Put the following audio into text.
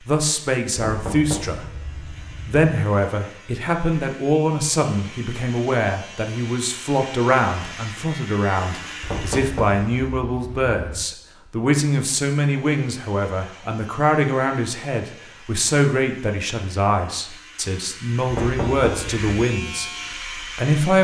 Thus spake Zarathustra. Then, however, it happened that all on a sudden he became aware that he was flopped around and fluttered around, as if by innumerable birds. The whizzing of so many wings, however, and the crowding around his head was so great that he shut his eyes, said smouldering words to the winds. And if I